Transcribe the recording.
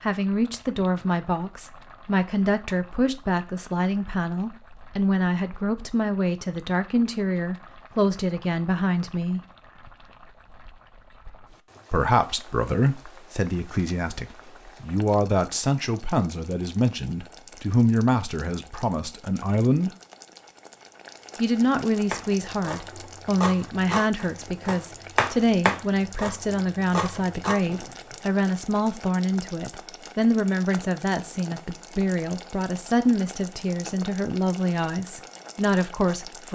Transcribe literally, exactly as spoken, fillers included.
Having reached the door of my box, my conductor pushed back the sliding panel, and when I had groped my way to the dark interior, closed it again behind me. "Perhaps, brother," said the ecclesiastic, "you are that Sancho Panza that is mentioned, to whom your master has promised an island?" "You did not really squeeze hard, only my hand hurts because today, when I pressed it on the ground beside the grave, I ran a small thorn into it. Then the remembrance of that scene at the burial brought a sudden mist of tears into her lovely eyes. Not, of course,